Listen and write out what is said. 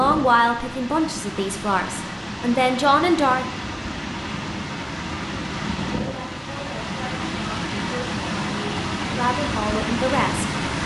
a long while picking bunches of these flowers, and then John and Dorothy Rabbit Hole and the rest.